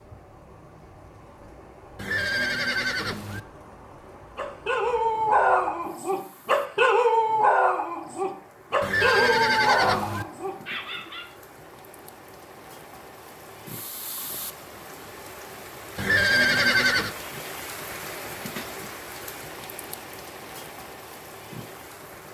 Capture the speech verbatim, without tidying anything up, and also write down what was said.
(no speech)